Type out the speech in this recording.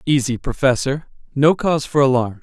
Easy, Professor. No cause for alarm.